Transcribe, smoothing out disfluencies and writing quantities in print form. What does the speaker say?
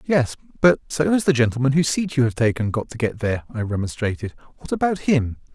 "Yes, but so has the gentleman whose seat you have taken got to get there," I remonstrated. "What about him?"